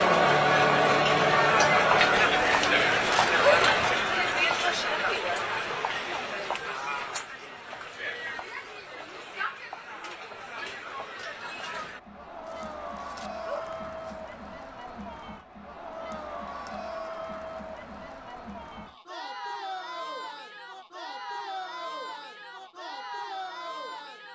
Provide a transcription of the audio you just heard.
(no speech)